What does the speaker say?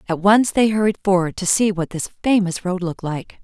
At once they hurried forward to see what this famous road looked like.